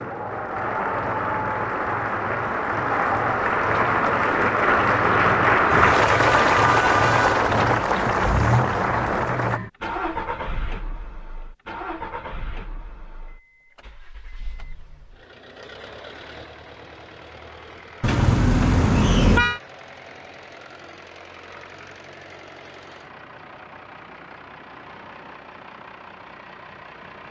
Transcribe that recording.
(no speech)